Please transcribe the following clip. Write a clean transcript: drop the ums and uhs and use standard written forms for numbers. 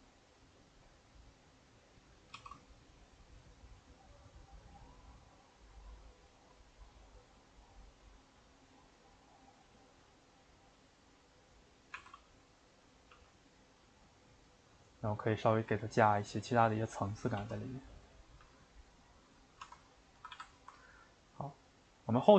然后可以稍微给它加一些其他的一些层次感在里面。好，我们后